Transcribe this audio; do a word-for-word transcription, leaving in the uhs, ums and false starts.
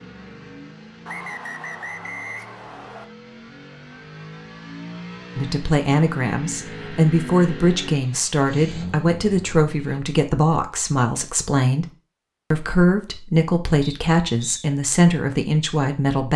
To play anagrams, and before the bridge game started, I went to the trophy room to get the box, Miles explained. Of curved, nickel-plated catches in the center of the inch-wide metal